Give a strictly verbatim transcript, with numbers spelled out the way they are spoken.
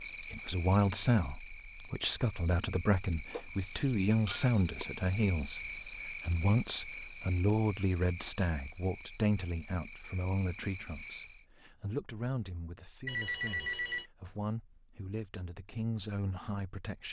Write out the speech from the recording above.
It was a wild sow, which scuttled out of the bracken with two young sounders at her heels, and once a lordly red stag walked daintily out from among the tree trunks, and looked around him with the fearless gaze of one who lived under the king's own high protection.